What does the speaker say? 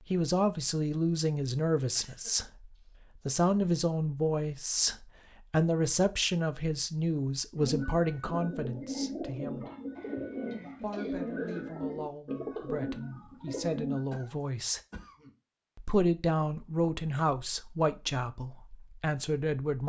He was obviously losing his nervousness. The sound of his own voice and the reception of his news was imparting confidence to him. "Far better leave him alone, Breton," he said in a low voice. "Put it down Rotten House, Whitechapel," answered Edward